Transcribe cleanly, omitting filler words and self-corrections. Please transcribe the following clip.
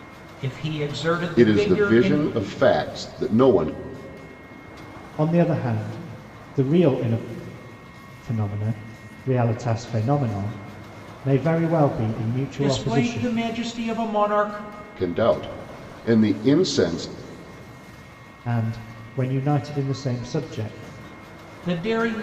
If he exerted the vigor, it is the vision of facts that no one... On the other hand, the real inner phenomena, realitas phenomenon, may very well be in mutual opposition. Displaying the majesty of a monarch can doubt, and the incense... And, when united in the same subject, the daring